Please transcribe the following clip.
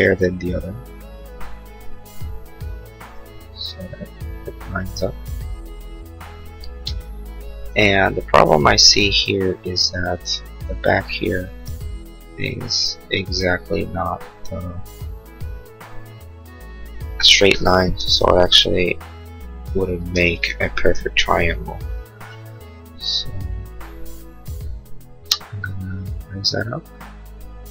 than the other. So it lines up. And the problem I see here is that the back here is exactly not a straight line, so it actually wouldn't make a perfect triangle. So I'm gonna raise that up